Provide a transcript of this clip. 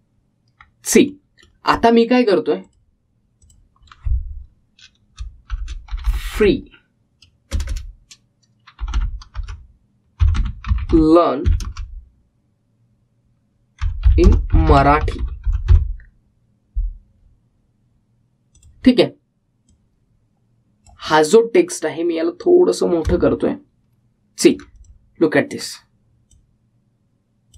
सी आता मी काय करतोय, फ्री लर्न इन मराठी. ठीक आहे, हा जो टेक्स्ट आहे मी याला थोडंसं मोठं करतोय. See look at this.